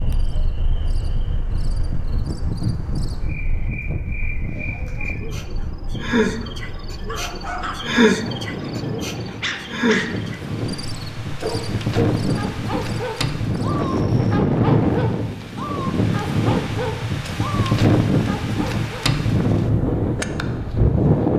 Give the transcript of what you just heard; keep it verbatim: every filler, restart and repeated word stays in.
(no speech)